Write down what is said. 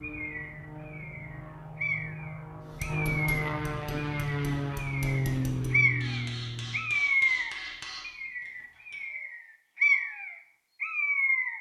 (no speech)